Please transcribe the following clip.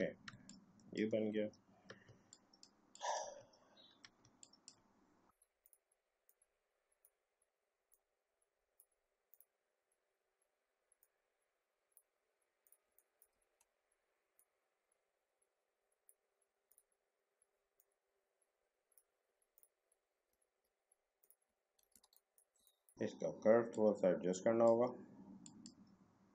ये बन गया। इसका कर्व थोड़ा सा एडजस्ट करना होगा।